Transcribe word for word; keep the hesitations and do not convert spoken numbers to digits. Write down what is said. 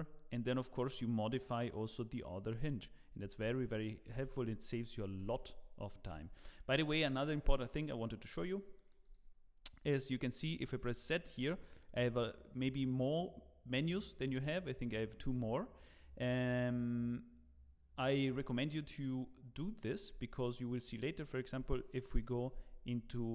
and then of course you modify also the other hinge, and that's very very helpful. It saves you a lot of time. By the way, another important thing I wanted to show you is you can see if I press Z here, I have a, maybe more menus than you have. I think I have two more. Um, I recommend you to do this because you will see later, for example, if we go into